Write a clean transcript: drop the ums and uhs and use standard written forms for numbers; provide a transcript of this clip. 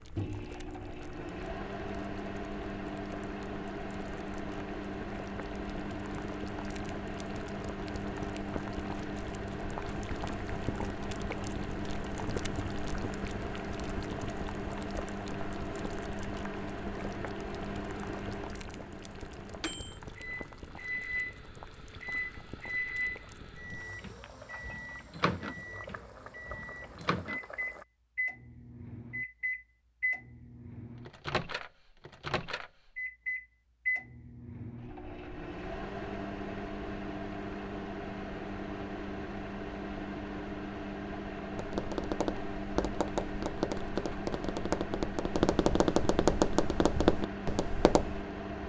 (no speech)